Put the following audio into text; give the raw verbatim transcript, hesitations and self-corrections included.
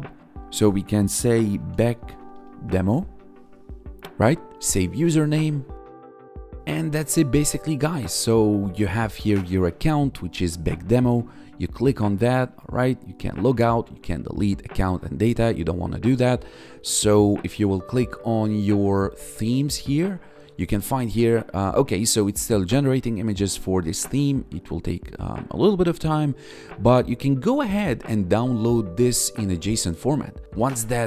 So we can say Beck demo, right? Save username. And that's it basically, guys. So you have here your account, which is Beck demo. You click on that, right? You can log out, you can delete account and data. You don't want to do that. So if you will click on your themes here, you can find here, uh, okay, so it's still generating images for this theme. It will take um, a little bit of time, but you can go ahead and download this in a JSON format. Once that